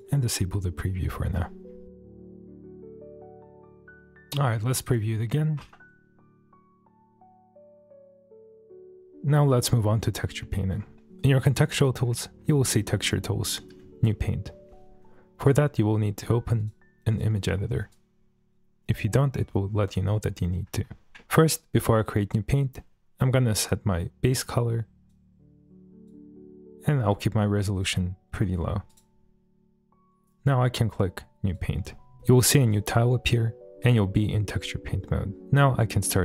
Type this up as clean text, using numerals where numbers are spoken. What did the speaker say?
and disable the preview for now. Alright, let's preview it again. Now let's move on to texture painting. In your contextual tools, you will see texture tools, new paint. For that, you will need to open an image editor. If you don't, it will let you know that you need to. First, before I create new paint, I'm gonna set my base color, and I'll keep my resolution pretty low. Now I can click new paint. You will see a new tile appear, and you'll be in texture paint mode. Now I can start